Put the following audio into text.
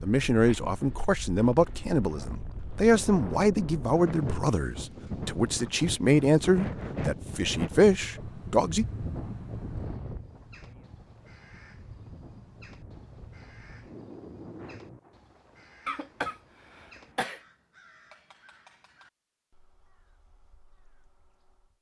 The missionaries often questioned them about cannibalism. They asked them why they devoured their brothers, to which the chiefs made answer that fish eat fish, dogs eat.